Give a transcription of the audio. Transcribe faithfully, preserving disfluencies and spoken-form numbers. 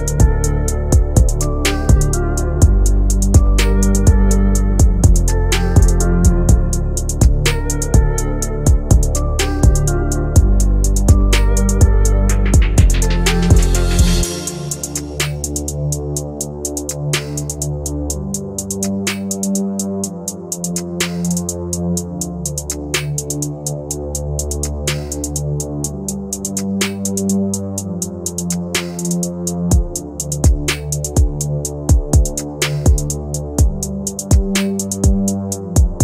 (no speech)